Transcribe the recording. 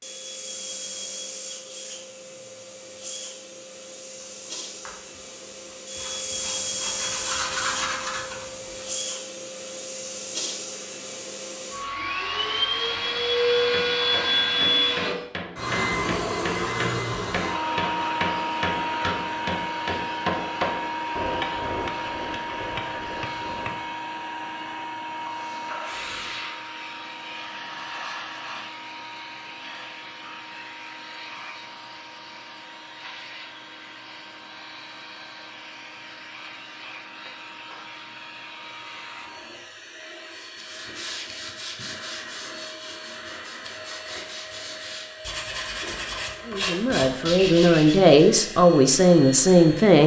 The mud for 8 or 9 days, always saying the same thing.